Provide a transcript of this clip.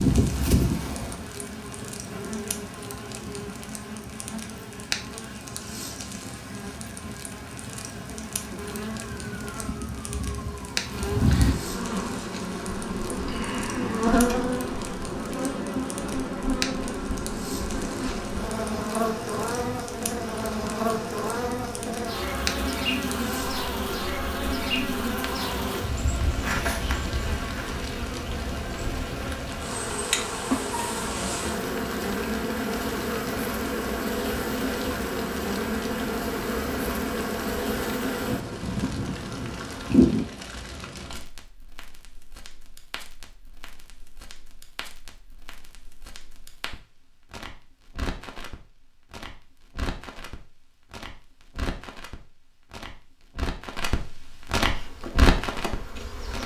(no speech)